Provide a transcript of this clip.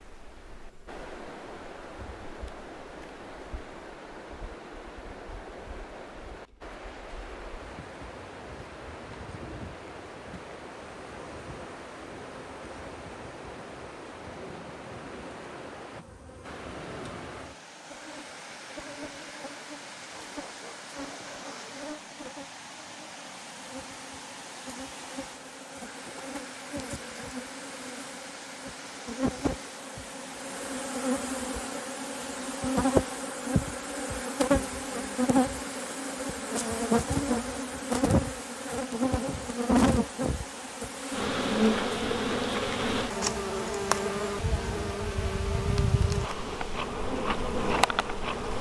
(no speech)